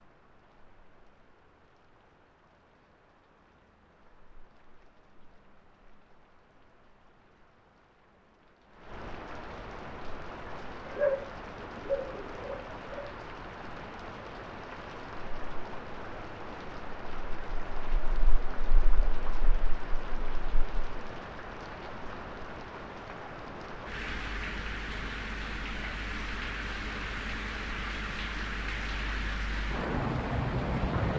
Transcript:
(no speech)